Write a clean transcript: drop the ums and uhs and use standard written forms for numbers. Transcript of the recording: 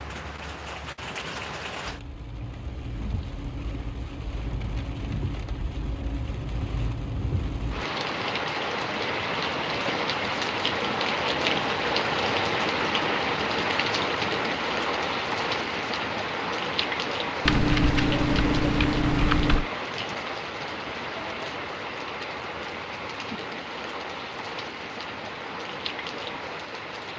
(no speech)